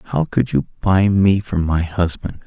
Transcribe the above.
How could you buy me for my husband?